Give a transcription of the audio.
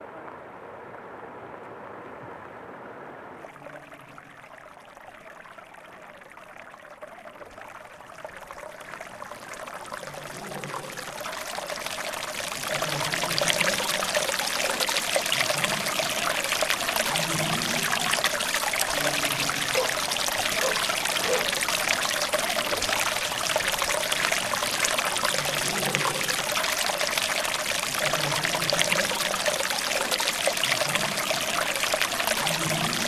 (no speech)